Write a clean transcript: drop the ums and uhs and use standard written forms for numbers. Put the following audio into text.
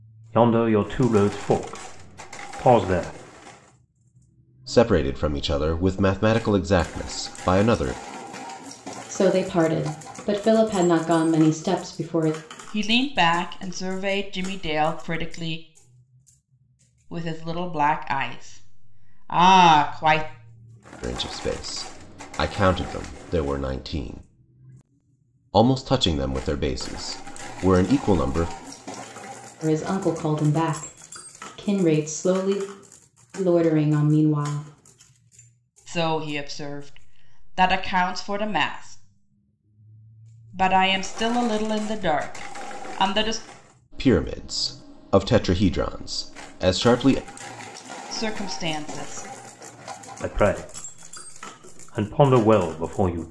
Yonder your two roads fork. Pause there. Separated from each other with mathematical exactness by another. So they parted, but Philip had not gone many steps before it. He leaned back and surveyed Jimmie Dale critically with his little black eyes. Ah, quite an inch of space. I counted them. There were 19. Almost touching them with their bases were an equal number. His uncle called him back. Kinraid slowly loitering on meanwhile. So, he observed, that accounts for the mass. But I am still a little in the dark. Under the pyramids of tetrahedrons, as sharply circumstances. I pray, and ponder well before you